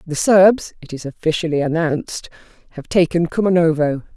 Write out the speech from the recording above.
The Serbs, it is officially announced, have taken Kumanovo,